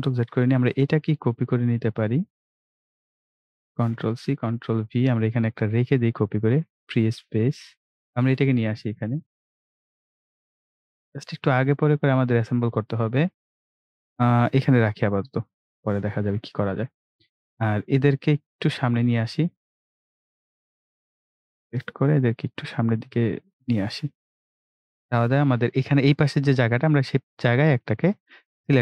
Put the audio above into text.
Control Z করে নিয়ে আমরা এটাকেই কপি করে নিতে পারি। কন্ট্রোল সি, কন্ট্রোল ভি আমরা এখানে একটা রেখে দেই কপি করে, ফ্রি স্পেস। আমরা এটাকে নিয়ে আসি এখানে। জাস্ট একটু আগে পরে করে আমাদের অ্যাসেম্বল করতে হবে। এখানে রাখি আপাতত, পরে দেখা যাবে কি করা যায়। আর এদেরকে একটু সামনে নিয়ে আসি। সিলেক্ট করে এদেরকে একটু সামনের দিকে নিয়ে আসি। তাহলে আমাদের এখানে এই পাশের যে জায়গাটা আমরা সেই জায়গায় একটাকে